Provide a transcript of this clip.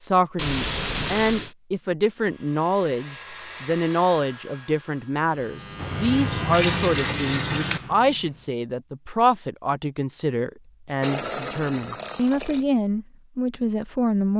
Socrates. And if a different knowledge, then a knowledge of different matters. These are the sort of things which I should say that the prophet ought to consider and determine. Came up again, which was at 4 a.m.